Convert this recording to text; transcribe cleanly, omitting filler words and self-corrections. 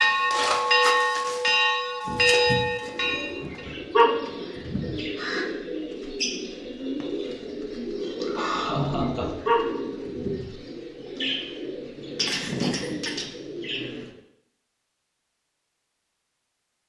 (no speech)